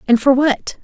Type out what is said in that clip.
And for what?